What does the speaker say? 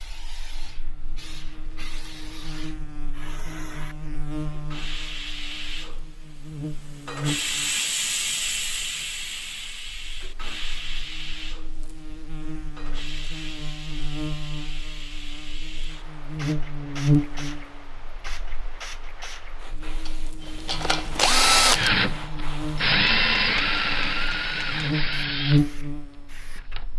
(no speech)